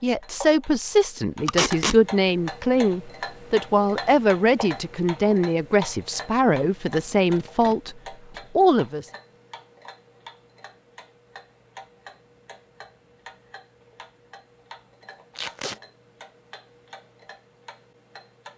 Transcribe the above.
Yet so persistently does his good name cling, that while ever ready to condemn the aggressive sparrow for the same fault, all of us